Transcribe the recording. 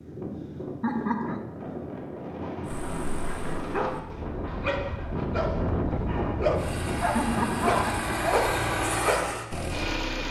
(no speech)